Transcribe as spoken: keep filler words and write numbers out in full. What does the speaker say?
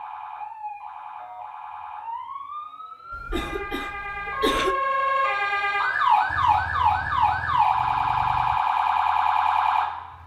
(no speech)